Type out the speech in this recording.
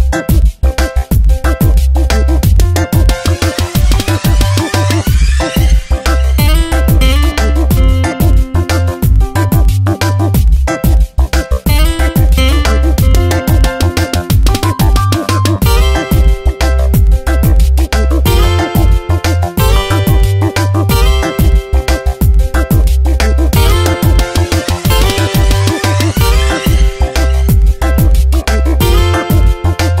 (no speech)